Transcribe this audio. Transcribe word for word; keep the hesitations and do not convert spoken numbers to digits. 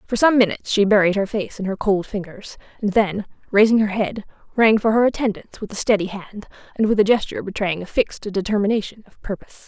For some minutes she buried her face in her cold fingers, and then, raising her head, rang for her attendants with a steady hand, and with a gesture betraying a fixed determination of purpose.